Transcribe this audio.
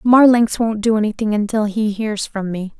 Marlanx won't do anything until he hears from me.